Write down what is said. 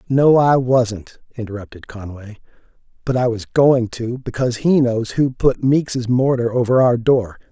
No, I wasn't, interrupted Conway. But I was going to, because he knows who put Meeks's mortar over our door.